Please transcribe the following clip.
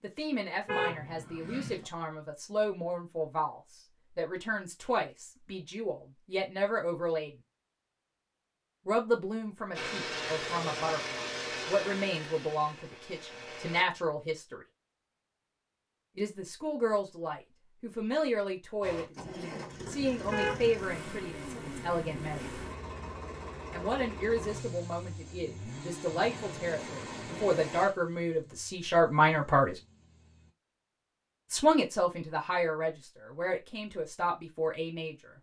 The theme in F minor has the elusive charm of a slow, mournful valse that returns twice, bejeweled, yet never overladen. Rub the bloom from a peach or from a butterfly. What remains will belong to the kitchen, to natural history. It is the schoolgirl's delight, who familiarly toy with its evil, seeing only favor and prettiness in its elegant measure. And what an irresistible moment it is, this delightful territory, before the darker mood of the C-sharp minor partisan. It swung itself into the higher register, where it came to a stop before A major,